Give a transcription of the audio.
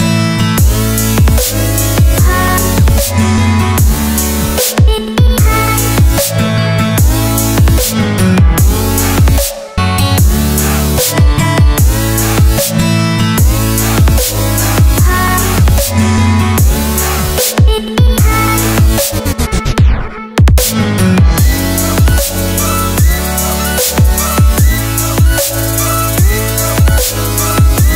(no speech)